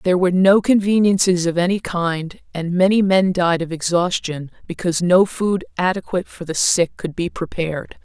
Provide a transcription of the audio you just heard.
There were no conveniences of any kind, and many men died of exhaustion because no food adequate for the sick could be prepared.